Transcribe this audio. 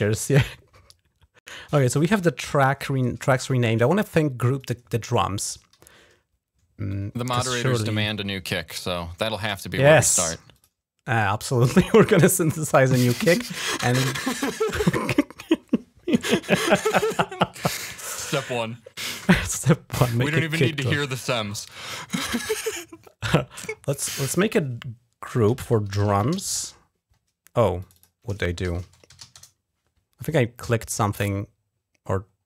here. Okay, so we have the tracks renamed. I want to thank Group the drums. The moderators demand a new kick, so that'll have to be where we start. Absolutely, we're gonna synthesize a new kick and. Step one. Step one. We don't even need to hear the stems. Let's make a group for drums. Oh, what they do? I think I clicked something or